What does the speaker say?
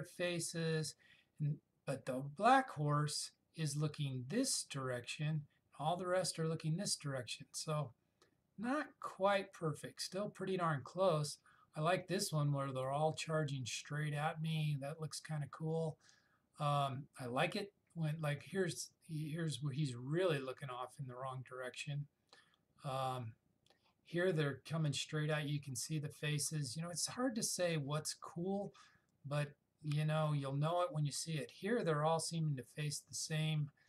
faces, but the black horse is looking this direction. All the rest are looking this direction. So not quite perfect. Still pretty darn close. I like this one where they're all charging straight at me. That looks kind of cool. I like it when, like, here's where he's really looking off in the wrong direction. Here they're coming straight at you. You can see the faces. You know, it's hard to say what's cool, but you know, you'll know it when you see it. Here they're all seeming to face the same